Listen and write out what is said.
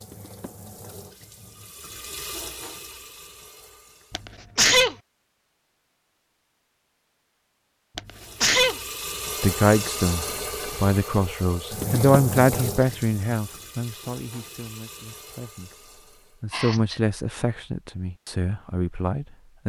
The guide stood by the crossroads, and though I'm glad he's better in health, I'm sorry he's so much less pleasant, and so much less affectionate to me. Sir, I replied,